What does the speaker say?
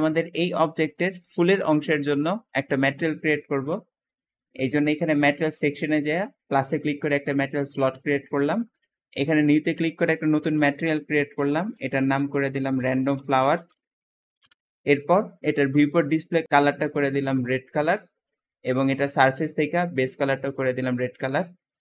আমাদের এই অবজেক্টের ফুলের অংশের জন্য একটা ম্যাটেরিয়াল ক্রিয়েট করব। এই জন্য এখানে ম্যাটেরিয়াল সেকশনে যায় প্লাসে ক্লিক করে একটা ম্যাটেরিয়াল স্লট ক্রিয়েট করলাম। এখানে নিউতে ক্লিক করে একটা নতুন ম্যাটেরিয়াল ক্রিয়েট করলাম, এটার নাম করে দিলাম র্যান্ডম ফ্লাওয়ার। এরপর এটার ভিউপোর্ট ডিসপ্লে কালারটা করে দিলাম রেড কালার এবং এটা সারফেস থেকে বেস কালারটা করে দিলাম রেড কালার।